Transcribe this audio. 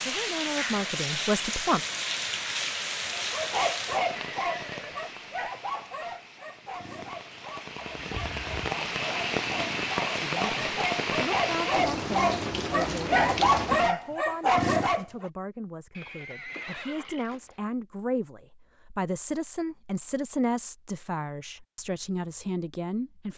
The right manner of marketing was to plump. To look down for that thing, and hold on to it until the bargain was concluded. But he is denounced, and gravely, by the citizen and citizeness Defarge. Stretching out his hand again, and